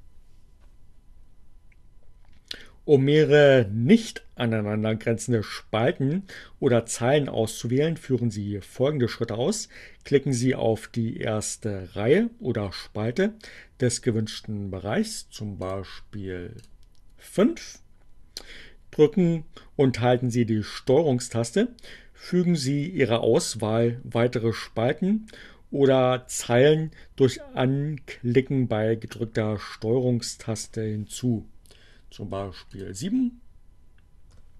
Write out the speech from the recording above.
Um mehrere nicht aneinander grenzende Spalten oder Zeilen auszuwählen, führen Sie folgende Schritte aus. Klicken Sie auf die erste Reihe oder Spalte des gewünschten Bereichs, zum Beispiel 5. Drücken und halten Sie die Steuerungstaste. Fügen Sie Ihre Auswahl weitere Spalten oder Zeilen durch Anklicken bei gedrückter Steuerungstaste hinzu. Zum Beispiel 7.